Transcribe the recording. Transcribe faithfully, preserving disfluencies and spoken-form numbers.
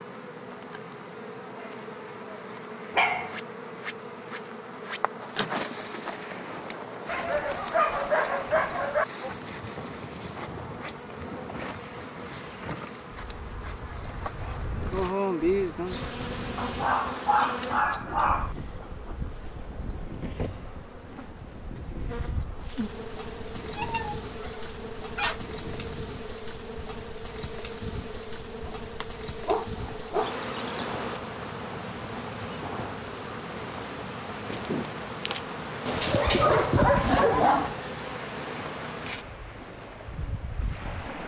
Oh, bees, no?